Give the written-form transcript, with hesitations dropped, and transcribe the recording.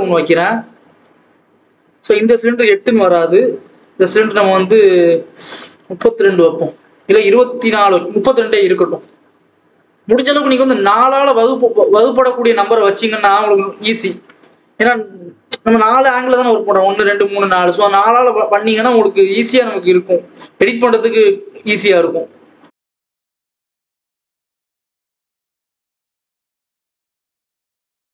ஒன்று வைக்கிறேன். ஸோ இந்த சிலிண்டர் 8ன்னு வராது, இந்த சிலிண்டர் நம்ம வந்து 32 வைப்போம், இல்லை 24 32 இருக்கட்டும். முடிஞ்ச அளவுக்கு நீங்கள் வந்து 4ஆல் வகுப்படக்கூடிய நம்பரை வச்சிங்கன்னா உங்களுக்கு ஈஸி. ஏன்னா நம்ம 4 ஆங்கிள் தானே ஒர்க் பண்ணுறோம், 1 2 3 4. ஸோ 4ஆல் பண்ணிங்கன்னா உங்களுக்கு ஈஸியாக நமக்கு இருக்கும், எடிட் பண்ணுறதுக்கு ஈஸியாக இருக்கும்.